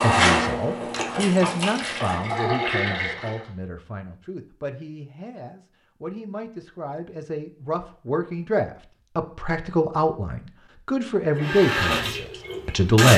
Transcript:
As a result, he has not found what he claims is ultimate or final truth, but he has what he might describe as a rough working draft, a practical outline, good for everyday purposes. Such a delay